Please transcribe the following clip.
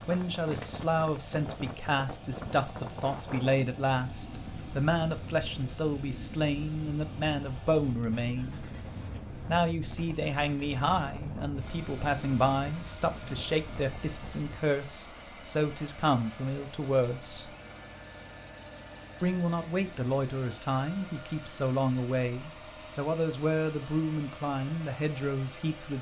When shall this slough of sense be cast, this dust of thoughts be laid at last, the man of flesh and soul be slain, and the man of bone remain? Now you see they hang me high, and the people passing by Stop to shake their fists and curse, so 'tis come from ill to worse. Spring will not wait the loiterer's time, who keeps so long away, So others wear the broom and climb the hedgerows heaped with